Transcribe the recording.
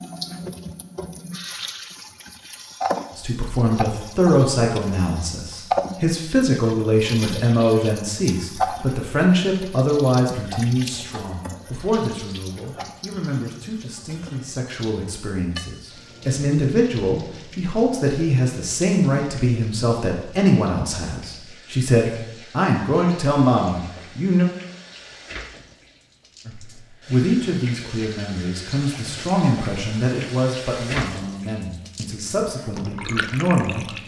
To perform a thorough psychoanalysis. His physical relation with M.O. then ceased, but the friendship otherwise continued strong. Before this removal, he remembers 2 distinctly sexual experiences. As an individual, he holds that he has the same right to be himself that anyone else has. She said, "I'm going to tell Mama. You know." With each of these clear memories comes the strong impression that it was but one among many. Since it subsequently proved normal,